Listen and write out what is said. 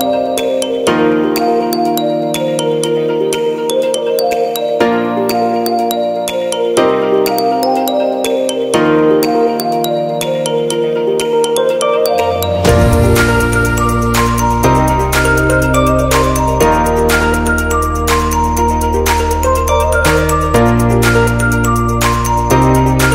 (no speech)